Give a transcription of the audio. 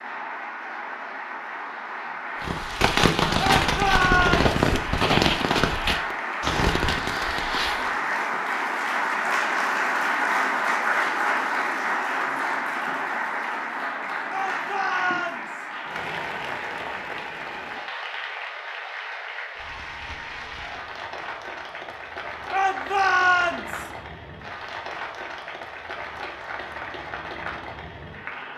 (no speech)